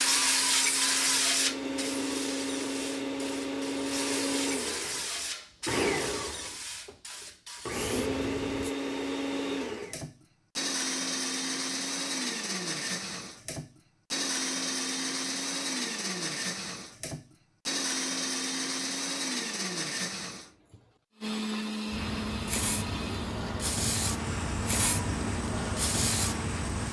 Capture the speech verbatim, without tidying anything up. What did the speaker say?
(no speech)